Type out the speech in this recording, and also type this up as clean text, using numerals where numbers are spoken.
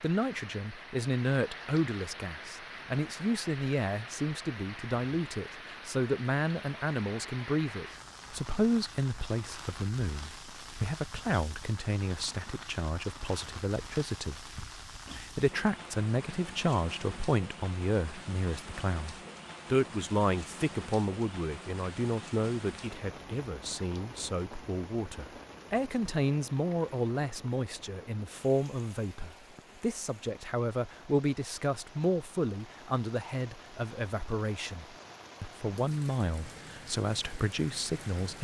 The nitrogen is an inert, odourless gas, and its use in the air seems to be to dilute it, so that man and animals can breathe it. Suppose in the place of the moon, we have a cloud containing a static charge of positive electricity. It attracts a negative charge to a point on the earth nearest the cloud. Dirt was lying thick upon the woodwork, and I do not know that it had ever seen soap or water. Air contains more or less moisture in the form of vapour. This subject, however, will be discussed more fully under the head of evaporation. For 1 mile, so as to produce signals